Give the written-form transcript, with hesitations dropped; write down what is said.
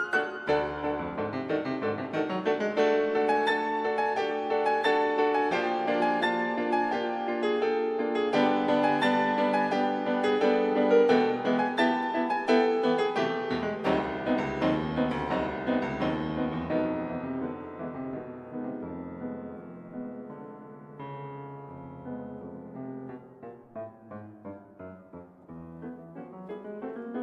(no speech)